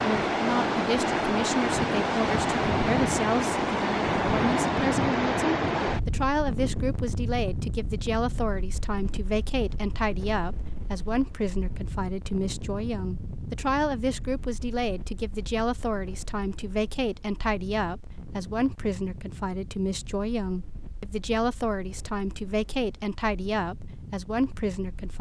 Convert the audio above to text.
The district commissioners who gave orders to prepare the cells given the ordinance of President Wilson. The trial of this group was delayed to give the jail authorities time to vacate and tidy up, as one prisoner confided to Miss Joy Young. The trial of this group was delayed to give the jail authorities time to vacate and tidy up, as one prisoner confided to Miss Joy Young. Give the jail authorities time to vacate and tidy up, as one prisoner confided